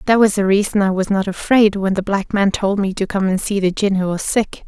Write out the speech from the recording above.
That was the reason I was not afraid when the black man told me to come and see the Jinn who was sick.